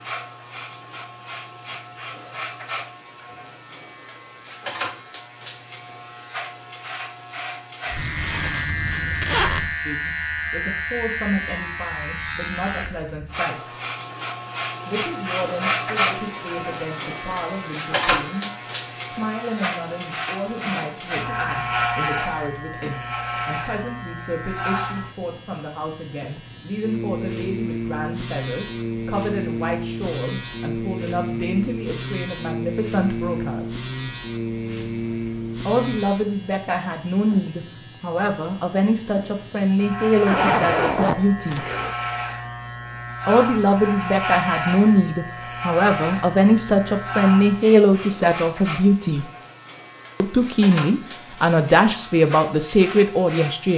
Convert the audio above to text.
With a wholesome and edifying, but not a pleasant sight. Mrs. Warden stood with his face against the parlor window pane, smiling and nodding all his might in the carriage within, and presently Serpent issued forth from the house again, leading forth a lady with grand feathers, covered in a white shawl, and holding up daintily a train of magnificent brocade. Our beloved Rebecca had no need, however, of any such a friendly halo to settle her beauty. Our beloved Rebecca had no need, however, of any such a friendly halo to settle her beauty. Too keenly and audaciously about the sacred audience chamber.